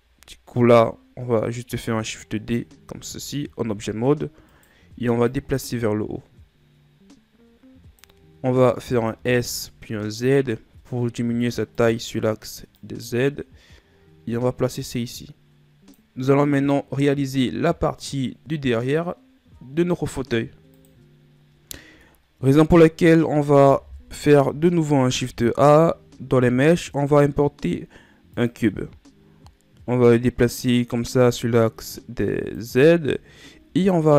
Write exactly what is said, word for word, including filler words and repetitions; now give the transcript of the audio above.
Du coup là, on va juste faire un Shift D comme ceci en objet mode et on va déplacer vers le haut. On va faire un S puis un Z pour diminuer sa taille sur l'axe des Z et on va placer ça ici. Nous allons maintenant réaliser la partie du derrière de notre fauteuil. Raison pour laquelle on va faire de nouveau un Shift A. Dans les mèches, on va importer un cube. On va le déplacer comme ça sur l'axe des Z et on va